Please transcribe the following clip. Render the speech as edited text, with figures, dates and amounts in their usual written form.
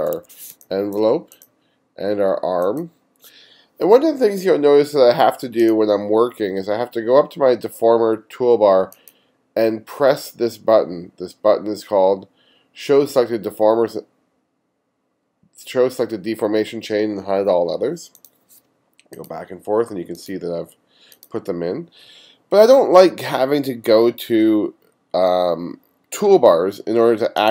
our envelope and our arm. And one of the things you'll notice that I have to do when I'm working is I have to go up to my deformer toolbar and press this button. This button is called Show Selected Deformers, Show Selected Deformation Chain and Hide All Others. Go back and forth and you can see that I've put them in. But I don't like having to go to toolbars in order to